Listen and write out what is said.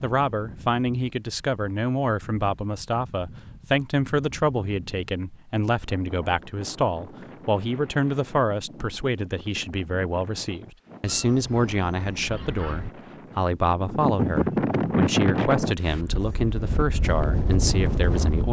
The robber, finding he could discover no more from Baba Mustapha, thanked him for the trouble he had taken, and left him to go back to his stall, while he returned to the forest, persuaded that he should be very well received. As soon as Morgiana had shut the door, Ali Baba followed her, when she requested him to look into the first jar and see if there was any oil.